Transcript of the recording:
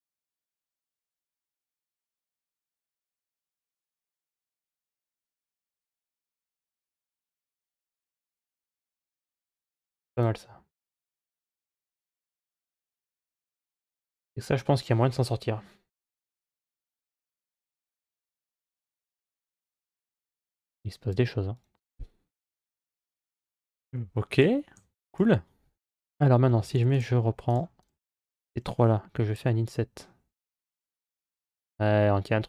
Pas mal ça. Et ça, je pense qu'il y a moyen de s'en sortir. Il se passe des choses, hein. Ok, cool. Alors maintenant, si je reprends ces trois là que je fais un inset. On tient un truc.